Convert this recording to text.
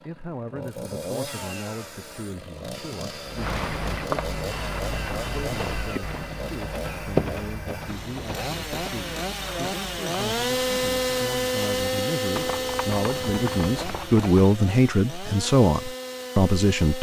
If, however, this is a source of our knowledge to 2 into 4, we can knowledge that begins, good wills and hatred, and so on. Proposition